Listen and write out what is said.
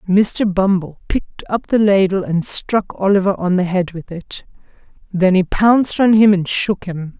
Mr. Bumble picked up the ladle and struck Oliver on the head with it. Then he pounced on him and shook him.